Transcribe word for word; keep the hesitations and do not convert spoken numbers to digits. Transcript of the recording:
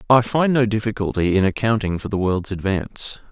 I find no difficulty in accounting for the world's advance.